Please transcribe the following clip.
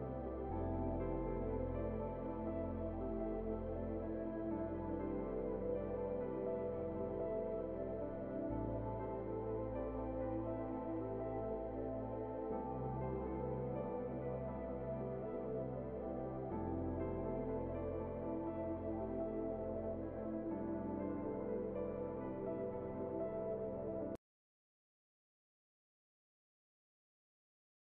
(no speech)